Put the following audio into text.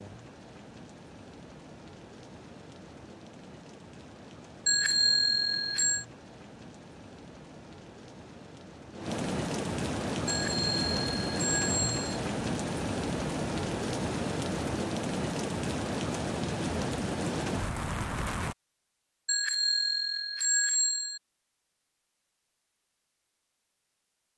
(no speech)